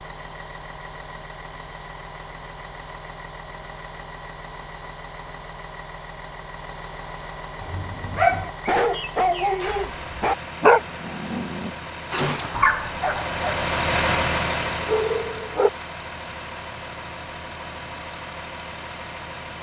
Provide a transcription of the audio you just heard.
(no speech)